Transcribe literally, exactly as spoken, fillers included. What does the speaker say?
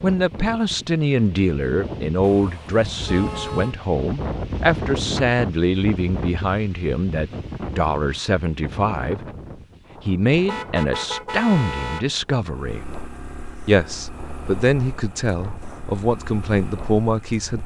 When the Palestinian dealer in old dress suits went home, after sadly leaving behind him that one dollar seventy-five, he made an astounding discovery. Yes, but then he could tell of what complaint the poor Marquise had